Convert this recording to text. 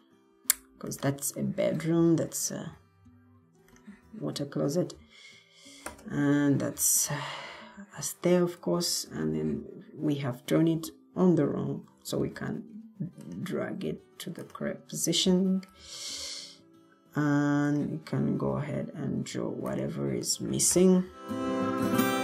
because that's a bedroom, that's a water closet, and that's a stair, of course, and then we have drawn it on the wrong, so we can drag it to the correct position, and you can go ahead and draw whatever is missing.